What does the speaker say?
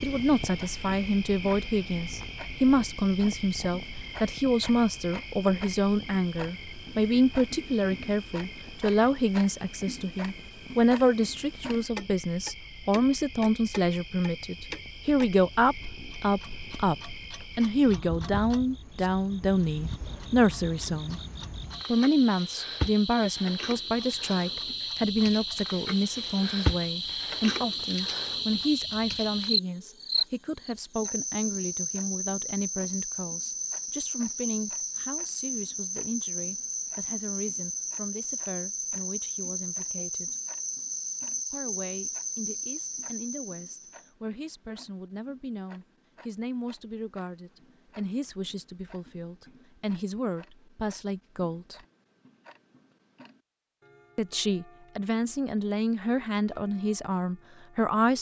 It would not satisfy him to avoid Higgins. He must convince himself that he was master over his own anger, by being particularly careful to allow Higgins access to him whenever the strict rules of business or Mr. Thornton's leisure permitted. Here we go up, up, up, and here we go down, down, downy. Nursery song. For many months the embarrassment caused by the strike had been an obstacle in Mr. Thornton's way, and often, when his eye fell on Higgins, he could have spoken angrily to him without any present cause, just from feeling how serious was the injury that had arisen from this affair in which he was implicated. Far away, in the east and in the west, where his person would never be known, his name was to be regarded, and his wishes to be fulfilled, and his word passed like gold. Said she, advancing and laying her hand on his arm, her eyes